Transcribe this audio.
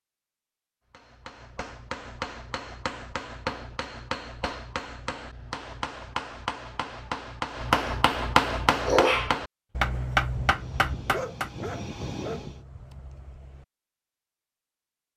(no speech)